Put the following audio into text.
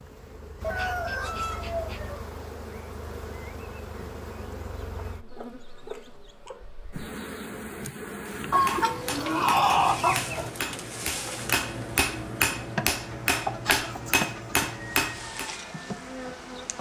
(no speech)